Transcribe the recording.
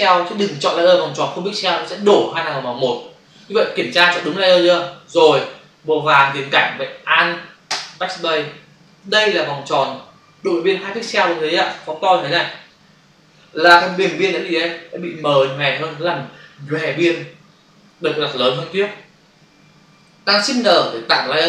treo chứ đừng chọn layer vòng tròn không pixel, nó sẽ đổ hai hàng vào một. Như vậy kiểm tra chọn đúng layer chưa? Rồi màu vàng tiền cảnh, vậy Alt Backspace. Đây là vòng tròn độ biên 2 pixel đúng đấy ạ. Phóng to như thế này là thân biên đã gì đấy, đã bị mờ nhòe hơn, làm nhòe biên được đặt lớn hơn tiếp. Tăng Shift N để tặng layer